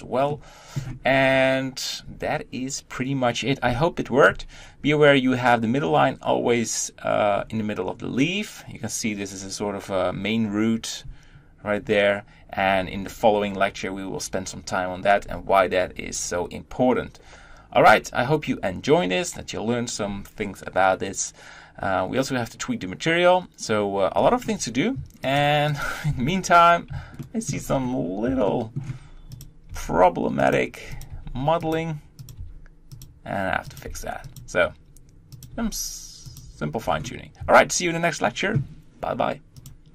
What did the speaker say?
well. And that is pretty much it. I hope it worked. Be aware you have the middle line always in the middle of the leaf. You can see this is a sort of a main root right there. And in the following lecture, we will spend some time on that and why that is so important. All right, I hope you enjoyed this, that you learned some things about this. We also have to tweak the material, so a lot of things to do. And in the meantime, I see some little problematic modeling, and I have to fix that. So some simple fine-tuning. All right, see you in the next lecture. Bye-bye.